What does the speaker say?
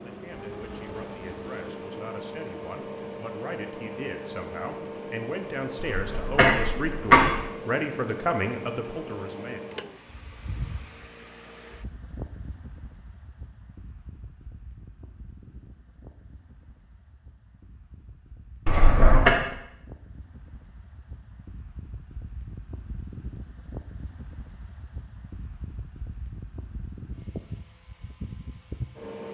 The hand in which he wrote the address was not a steady one, but write it he did somehow, and went downstairs to open the street door, ready for the coming of the poulterer's man.